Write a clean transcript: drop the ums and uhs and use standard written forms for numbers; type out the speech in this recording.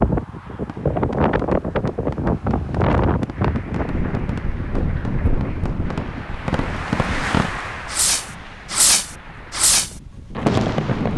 (no speech)